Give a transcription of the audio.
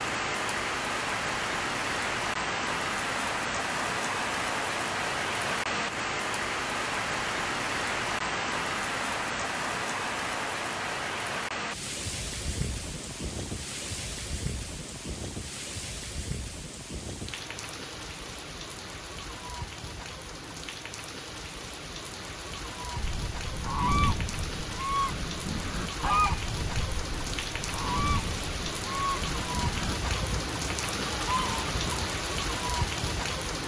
(no speech)